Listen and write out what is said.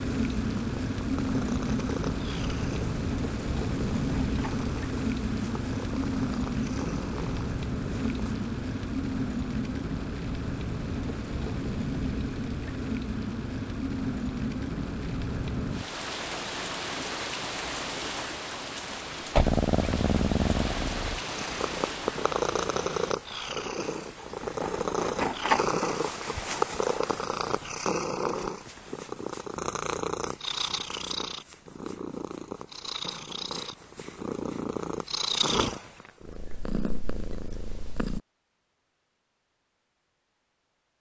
(no speech)